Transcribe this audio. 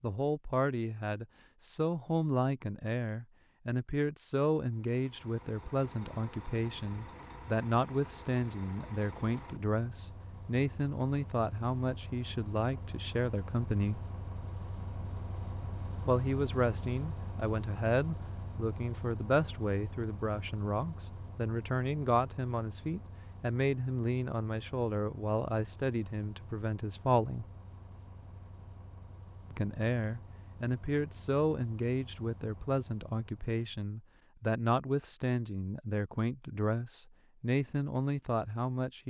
The whole party had so homelike an air, and appeared so engaged with their pleasant occupation, that notwithstanding their quaint dress, Nathan only thought how much he should like to share their company. While he was resting, I went ahead, looking for the best way through the brush and rocks, then returning, got him on his feet, and made him lean on my shoulder while I steadied him to prevent his falling. An air, and appeared so engaged with their pleasant occupation, that notwithstanding their quaint dress, Nathan only thought how much